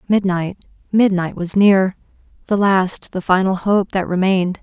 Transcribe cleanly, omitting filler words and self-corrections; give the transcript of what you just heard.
Midnight was near, the final hope that remained.